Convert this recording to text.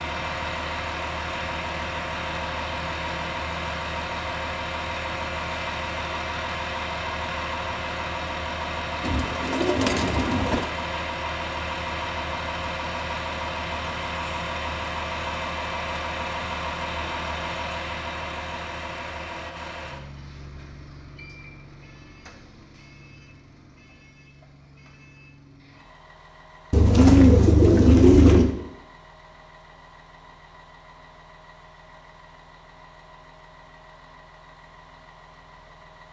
(no speech)